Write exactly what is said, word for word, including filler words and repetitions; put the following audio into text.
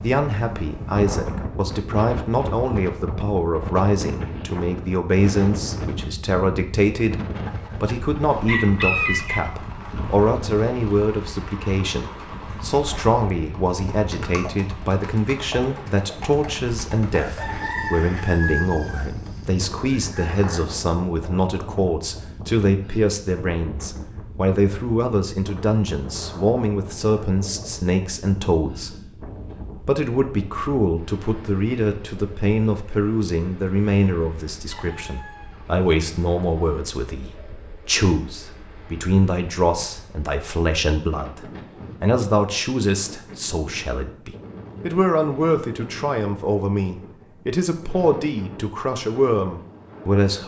The unhappy Isaac was deprived not only of the power of rising to make the obeisance which his terror dictated, but he could not even doff his cap, or utter any word of supplication, so strongly was he agitated by the conviction that tortures and death were impending over him. They squeezed the heads of some with knotted cords till they pierced their brains, while they threw others into dungeons swarming with serpents, snakes, and toads. But it would be cruel to put the reader to the pain of perusing the remainder of this description. I waste no more words with thee. Choose between thy dross and thy flesh and blood, and as thou choosest, so shall it be. It were unworthy to triumph over me. It is a poor deed to crush a worm. Whereas